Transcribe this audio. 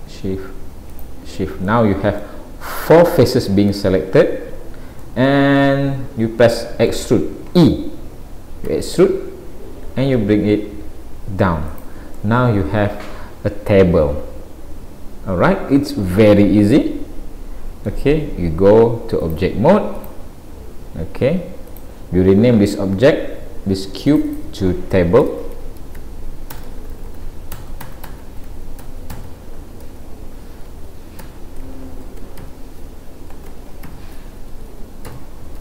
shift. Now you have 4 faces being selected, and you press extrude E. You extrude and you bring it down. Now you have a table. Alright, it's very easy. Okay, you go to object mode. Okay, you rename this object, this cube, to table.